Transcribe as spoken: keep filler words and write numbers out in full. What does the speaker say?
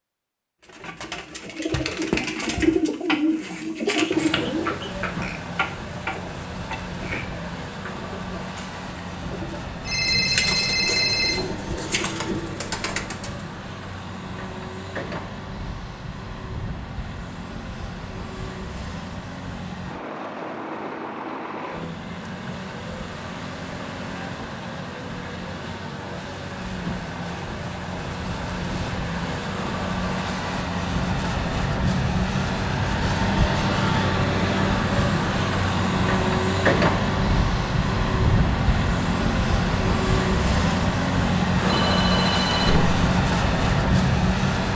(no speech)